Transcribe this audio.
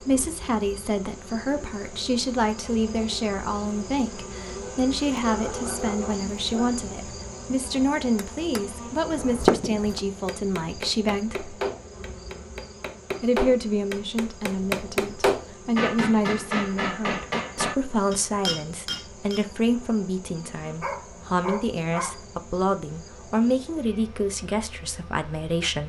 Mrs. Hattie said that for her part she should like to leave their share all in the bank. Then she'd have it to spend whenever she wanted it. Mr. Norton, please, what was Mr. Stanley G. Fulton like? She begged. It appeared to be omniscient and omnipotent, and yet was neither seen nor heard. There was profound silence, and refrained from beating time, humming the airs, applauding, or making ridiculous gestures of admiration.